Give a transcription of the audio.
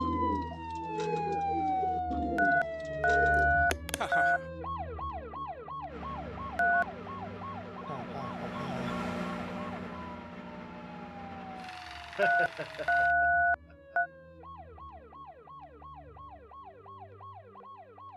(no speech)